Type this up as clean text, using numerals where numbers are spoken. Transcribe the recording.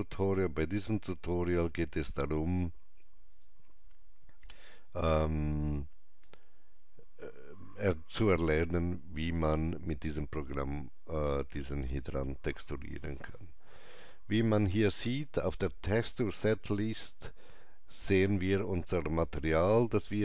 Tutorial. Bei diesem Tutorial geht es darum, zu erlernen, wie man mit diesem Programm diesen Hydrant texturieren kann. Wie man hier sieht, auf der Texture Set List sehen wir unser Material, das wir